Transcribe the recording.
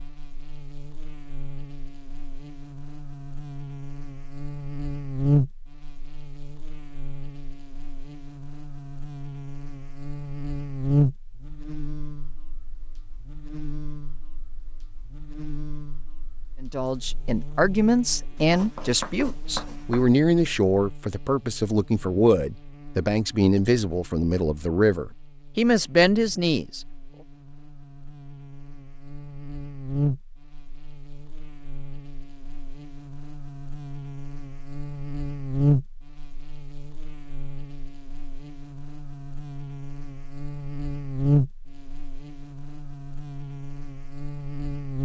Indulge in arguments and disputes. We were nearing the shore for the purpose of looking for wood, the banks being invisible from the middle of the river. He must bend his knees.